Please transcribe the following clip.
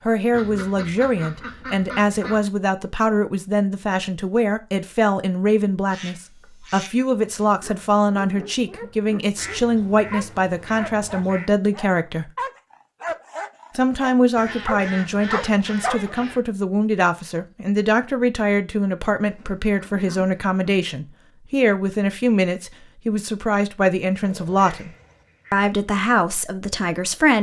Her hair was luxuriant, and as it was without the powder it was then the fashion to wear, it fell in raven blackness. A few of its locks had fallen on her cheek, giving its chilling whiteness by the contrast a more deadly character. Some time was occupied in joint attentions to the comfort of the wounded officer, and the doctor retired to an apartment prepared for his own accommodation. Here, within a few minutes, he was surprised by the entrance of Lawton. Arrived at the house of the tiger's friend,